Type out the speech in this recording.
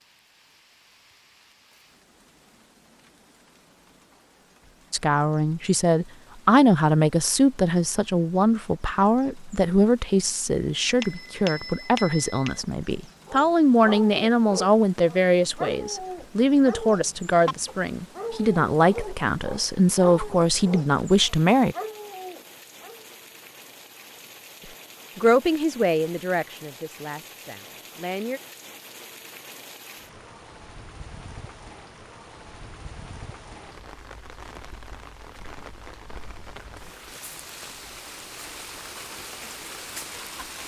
Scouring, she said, "I know how to make a soup that has such a wonderful power that whoever tastes it is sure to be cured, whatever his illness may be." The following morning, the animals all went their various ways, leaving the tortoise to guard the spring. He did not like the Countess, and so, of course, he did not wish to marry her. Groping his way in the direction of this last sound, Lanyard